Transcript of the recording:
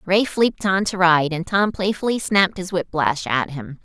Ray leaped on to ride, and Tom playfully snapped his whiplash at him.